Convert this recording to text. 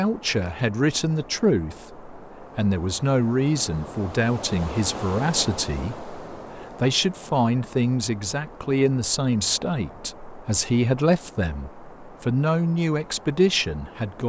Boucher had written the truth, and there was no reason for doubting his veracity. They should find things exactly in the same state as he had left them, for no new expedition had gone